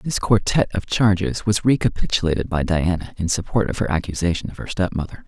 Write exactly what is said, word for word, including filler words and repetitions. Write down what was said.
This quartet of charges was recapitulated by Diana in support of her accusation of her stepmother.